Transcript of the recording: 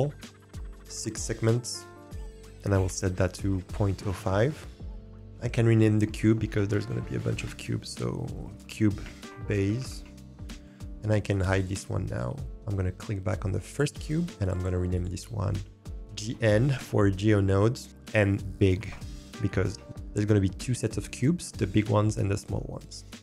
6 segments, and I will set that to 0.05. I can rename the cube because there's going to be a bunch of cubes, so cube base, and I can hide this one now. I'm going to click back on the first cube, and I'm going to rename this one GN for GeoNodes, and big, because there's going to be 2 sets of cubes, the big ones and the small ones.